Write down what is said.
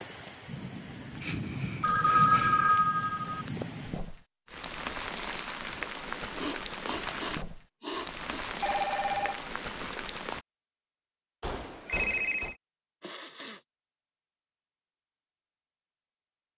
(no speech)